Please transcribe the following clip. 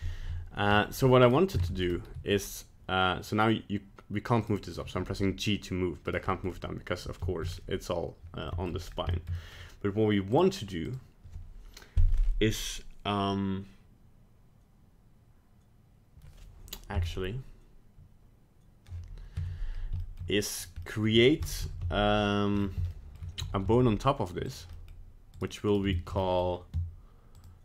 So what I wanted to do is, so now we can't move this up, so I'm pressing G to move, but I can't move down because of course it's all on the spine. But what we want to do is create a bone on top of this, which will we call